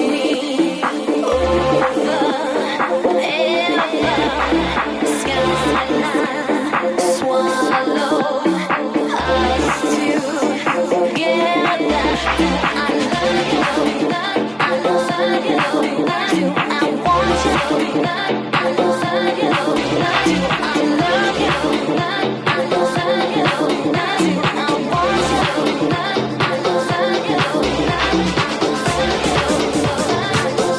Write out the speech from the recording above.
(no speech)